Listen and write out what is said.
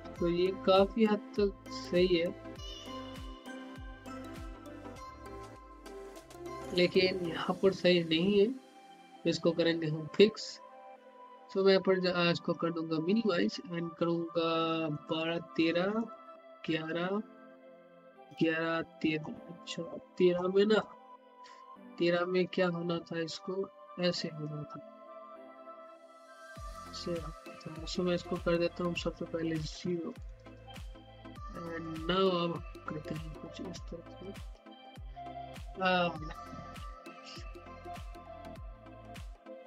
तो ये काफी हद तक सही है, लेकिन यहाँ पर सही नहीं है। इसको करेंगे हम फिक्स। तो मैं पर इसको कर दूंगा मिनिमाइज एंड करूंगा 12 13 11 11 13। अच्छा 13 में ना, 13 में क्या होना था, इसको ऐसे होना था, सो मैं इसको कर देता हूँ सबसे पहले 0 एंड नाउ अब करते हैं कुछ इस तरह से।